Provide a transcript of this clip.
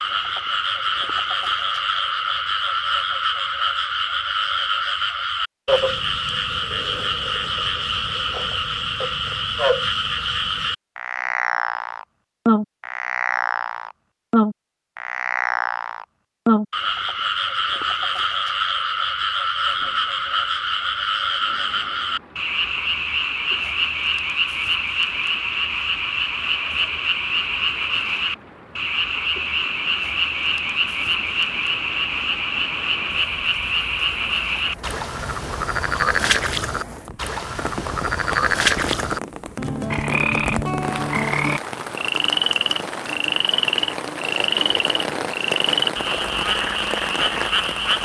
(no speech)